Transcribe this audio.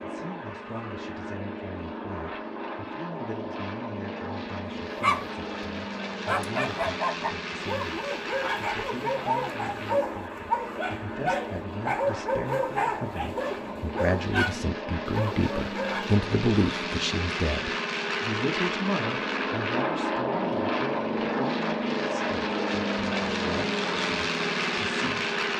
Seeing how strongly she desired for me employed, and feeling that it was my only natural inclination to feel at such times, I was not attached to take this letter, which included all of my feelings. I confessed that I began to despair of me, and gradually to sink deeper and deeper into the belief that she was dead. You live here tomorrow, and have her story and